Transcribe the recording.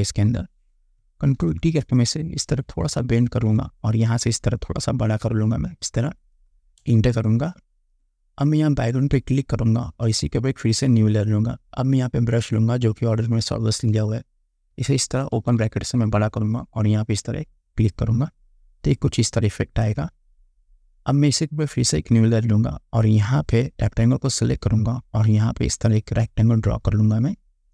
इसके अंदर control T करके मैं इसे इस तरह थोड़ा सा बेंड कर लूँगा और यहाँ से इस तरह थोड़ा सा बड़ा कर लूँगा। मैं इस तरह इंटर करूँगा। अब मैं यहाँ बैकग्राउंड पे क्लिक करूँगा और इसी के ऊपर फिर से न्यू लेयर लूँगा। अब मैं यहाँ पे ब्रश लूँगा जो कि ऑर्डर में सॉल्वर्स लिया हुआ है। इसे इस तरह ओपन ब्रैकेट से मैं बड़ा करूँगा और यहाँ पे इस तरह क्लिक करूँगा तो कुछ इस तरह इफेक्ट आएगा। अब मैं इसी के ऊपर फिर से एक न्यू लेयर लूँगा और यहाँ पे रेक्टेंगल को सिलेक्ट करूँगा और यहाँ पे इस तरह एक रेक्टेंगल ड्रॉ कर लूँगा मैं।